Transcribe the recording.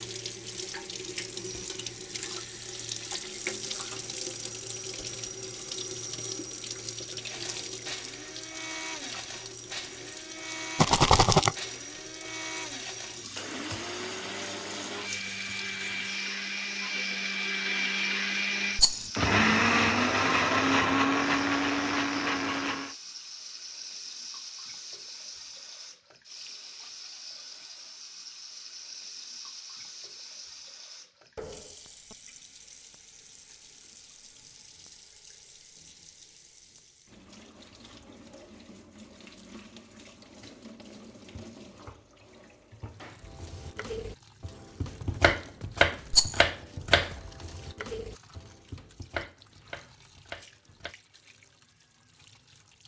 (no speech)